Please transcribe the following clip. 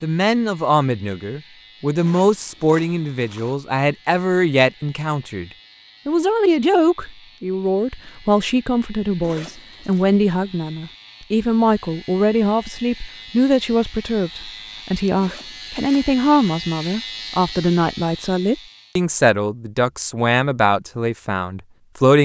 The men of Ahmednagar were the most sporting individuals I had ever yet encountered. "It was only a joke," he roared, while she comforted her boys, and Wendy hugged Nana. Even Michael, already half asleep, knew that she was perturbed, and he asked, "Can anything harm us, Mother, after the night lights are lit?" Being settled, the ducks swam about till they found, floating